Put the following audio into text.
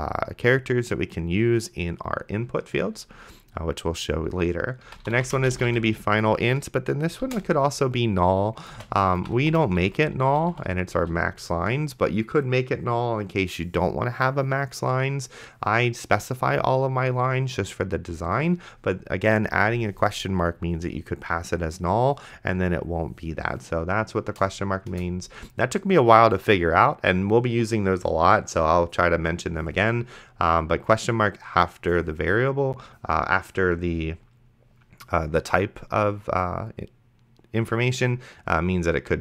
characters that we can use in our input fields, which we'll show later. The next one is going to be final int, but then this one could also be null. We don't make it null, and it's our max lines, but you could make it null in case you don't want to have a max lines. I specify all of my lines just for the design, but again, adding a question mark means that you could pass it as null, and then it won't be that. So that's what the question mark means. That took me a while to figure out, and we'll be using those a lot, so I'll try to mention them again. But question mark after the variable, after the type of information means that it could